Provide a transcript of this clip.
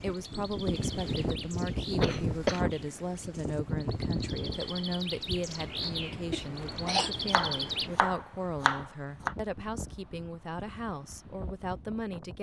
It was probably expected that the Marquis would be regarded as less of an ogre in the country if it were known that he had had communication with one of the family without quarreling with her. Set up housekeeping without a house or without the money to get